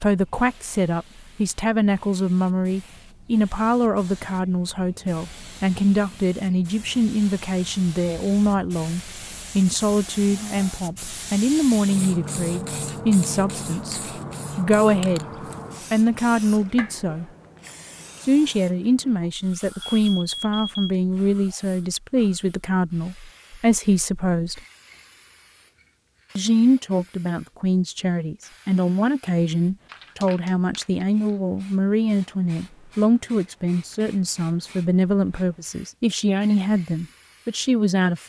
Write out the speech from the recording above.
though the quack set up his tabernacles of mummery in a parlour of the Cardinal's Hotel, and conducted an Egyptian invocation there all night long, in solitude and pomp. And in the morning he decreed, in substance, "Go ahead." And the Cardinal did so. Soon she added intimations that the Queen was far from being really so displeased with the Cardinal, as he supposed. Jeanne talked about the Queen's charities, and on one occasion told how much the amiable Marie Antoinette longed to expend certain sums for benevolent purposes, if she only had them, but she was out of